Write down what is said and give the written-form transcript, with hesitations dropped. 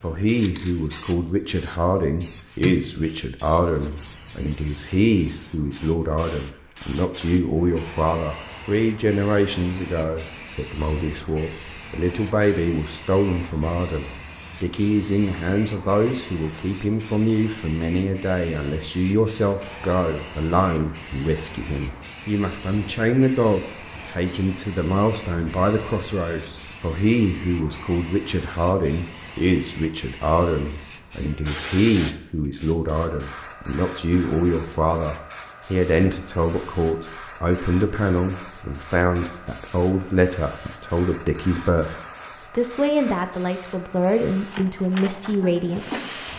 For he who was called Richard Harding is Richard Arden, and it is he who is Lord Arden, and not you or your father. 3 generations ago, said the Mouldiestwarp, the little baby was stolen from Arden. Dicky is in the hands of those who will keep him from you for many a day, unless you yourself go alone and rescue him. You must unchain the dog, take him to the milestone by the crossroads, for he who was called Richard Harding is Richard Arden, and it is he who is Lord Arden, and not you or your father. He had entered Talbot Court, opened a panel, and found that old letter that told of Dicky's birth. This way and that the lights were blurred into a misty radiance.